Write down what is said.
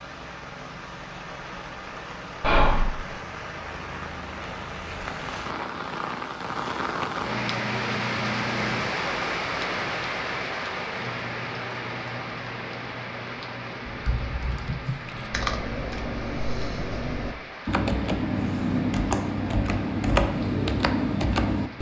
(no speech)